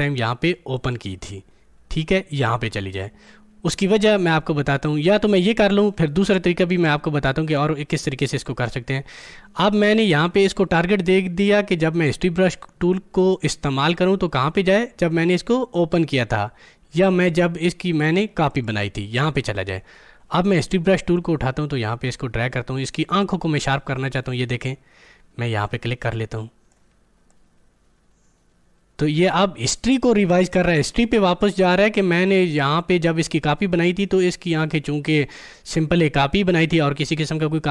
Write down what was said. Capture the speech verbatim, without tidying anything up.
Time यहाँ पे open की थी, ठीक है, यहाँ पे चली जाए। उसकी वजह मैं आपको बताता हूँ, या तो मैं ये कर लूँ, फिर दूसरा तरीका भी मैं आपको बताता हूँ कि और किस तरीके से इसको कर सकते हैं। अब मैंने यहाँ पे इसको टारगेट दे दिया कि जब मैं हिस्ट्री ब्रश टूल को इस्तेमाल करूँ तो कहाँ पे जाए, जब मैंने इसको ओपन किया था या मैं जब इसकी मैंने कॉपी बनाई थी, यहाँ पे चला जाए। अब मैं हिस्ट्री ब्रश टूल को उठाता हूँ तो यहाँ पे इसको ड्रैग करता हूँ, इसकी आंखों को मैं शार्प करना चाहता हूँ, ये देखें, मैं यहाँ पे क्लिक कर लेता हूँ तो ये अब हिस्ट्री को रिवाइज कर रहा है, हिस्ट्री पे वापस जा रहा है कि मैंने यहाँ पे जब इसकी कॉपी बनाई थी तो इसकी आंखें चूंकि सिंपल एक कॉपी बनाई थी और किसी किस्म का कोई